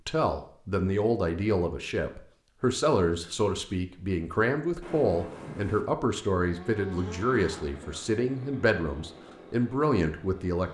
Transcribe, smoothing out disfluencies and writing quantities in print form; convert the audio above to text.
tell than the old ideal of a ship. Her cellars, so to speak, being crammed with coal, and her upper stories fitted luxuriously for sitting and bedrooms, and brilliant with the electricity